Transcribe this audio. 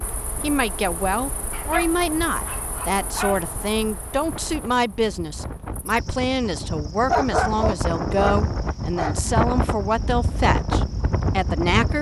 He might get well, or he might not. That sort of thing don't suit my business. My plan is to work them as long as they'll go, and then sell them for what they'll fetch. At the knacker,